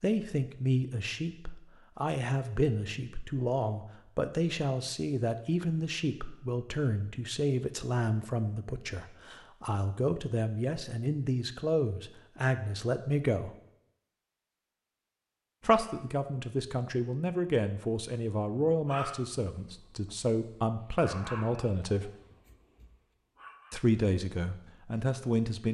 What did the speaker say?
They think me a sheep. I have been a sheep too long, but they shall see that even the sheep will turn to save its lamb from the butcher. I'll go to them, yes, and in these clothes. Agnes, let me go. Trust that the government of this country will never again force any of our royal master's servants to so unpleasant an alternative. 3 days ago, and as the wind has been